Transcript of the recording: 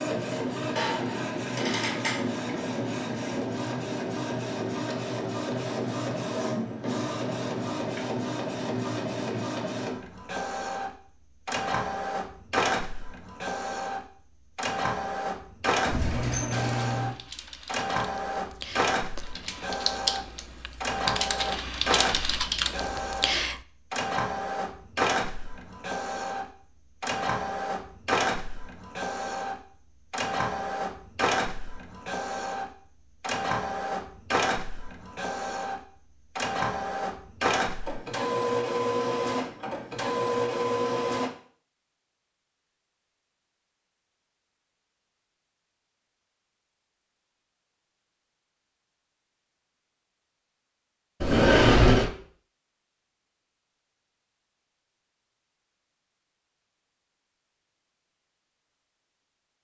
(no speech)